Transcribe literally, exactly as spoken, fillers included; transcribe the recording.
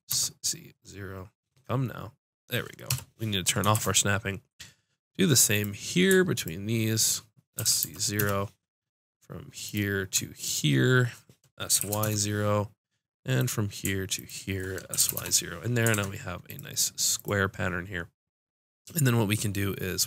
Let's see, zero. Come now. There we go. We need to turn off our snapping. Do the same here between these. S C zero from here to here. S Y zero. And from here to here, S Y zero. And there, now we have a nice square pattern here. And then what we can do is